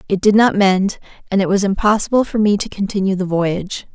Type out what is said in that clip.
It did not mend, and it was impossible for me to continue the voyage.